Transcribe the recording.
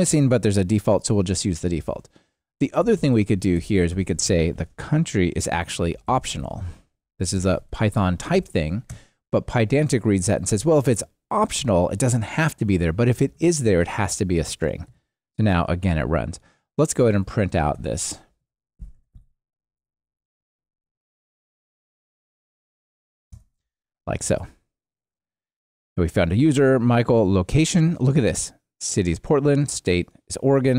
missing, but there's a default, so we'll just use the default. The other thing we could do here is we could say the country is actually optional. This is a Python type thing, but Pydantic reads that and says, well, if it's optional, it doesn't have to be there, but if it is there, it has to be a string. So now, again, it runs. Let's go ahead and print out this. Like so. So we found a user, Michael, location. Look at this. City is Portland, state is Oregon.